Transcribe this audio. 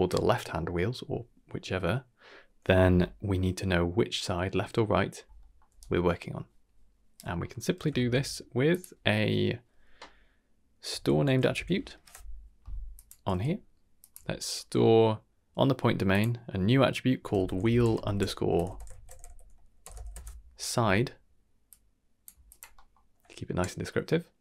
or the left-hand wheels, or whichever, then we need to know which side, left or right, we're working on. And we can simply do this with a store named attribute on here. Let's store on the point domain a new attribute called wheel_side. Keep it nice and descriptive.